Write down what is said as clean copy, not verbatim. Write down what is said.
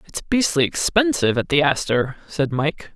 "It's beastly expensive at the Astor," said Mike.